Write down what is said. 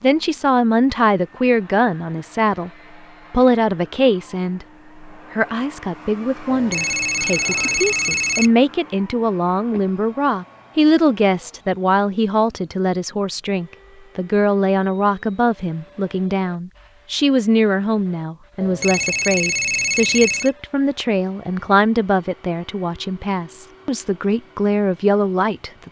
Then she saw him untie the queer gun on his saddle, pull it out of a case, and her eyes got big with wonder. Take it to pieces and make it into a long, limber rock. He little guessed that while he halted to let his horse drink, the girl lay on a rock above him, looking down. She was nearer home now and was less afraid, so she had slipped from the trail and climbed above it there to watch him pass. It was the great glare of yellow light that